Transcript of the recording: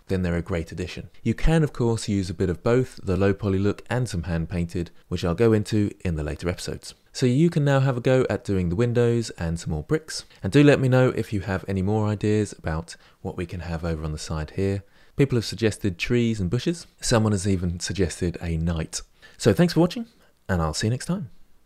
then they're a great addition. You can of course use a bit of both, the low poly look and some hand painted, which I'll go into in the later episodes. So you can now have a go at doing the windows and some more bricks. And do let me know if you have any more ideas about what we can have over on the side here. People have suggested trees and bushes. Someone has even suggested a knight. So thanks for watching, and I'll see you next time.